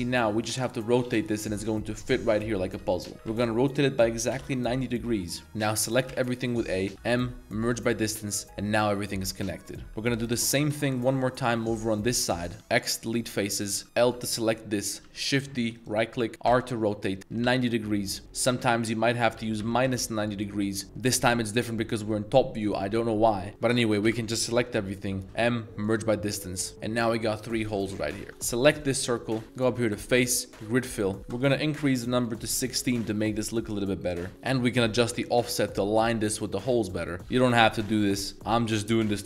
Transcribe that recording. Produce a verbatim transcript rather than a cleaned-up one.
Now we just have to rotate this and it's going to fit right here like a puzzle. We're going to rotate it by exactly ninety degrees. Now select everything with A, M, merge by distance, and now everything is connected. We're going to do the same thing one more time over on this side. X, delete faces, L to select this, Shift D, right click, R to rotate ninety degrees. Sometimes you might have to use minus ninety degrees. This time it's different because we're in top view. I don't know why. But anyway, we can just select everything, M, merge by distance, and now we got three holes right here. Select this circle, go up here to face, grid fill. We're going to increase the number to sixteen to make this look a little bit better. And we can adjust the offset to align this with the holes better. You don't have to do this. I'm just doing this